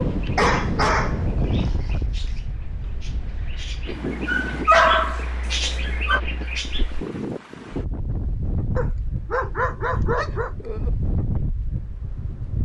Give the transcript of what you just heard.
(no speech)